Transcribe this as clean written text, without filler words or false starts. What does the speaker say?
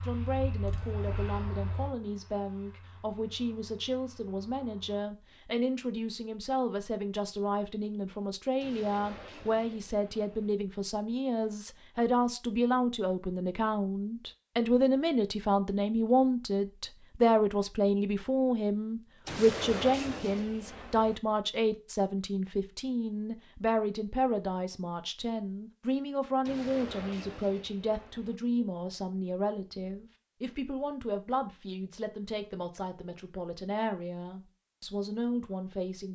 John Braden had called at the London and Colonies Bank, of which he, Mr. Chilstern, was manager, and introducing himself as having just arrived in England from Australia, where he said he had been living for some years, had asked to be allowed to open an account. And within a minute he found the name he wanted. There it was plainly before him: Richard Jenkins, died March 8, 1715, buried in Paradise March 10. Dreaming of running water means approaching death to the dreamer or some near relative. If people want to have blood feuds, let them take them outside the metropolitan area. This was an old one facing